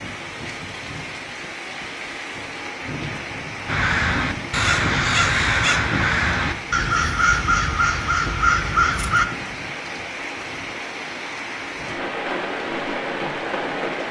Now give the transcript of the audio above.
(no speech)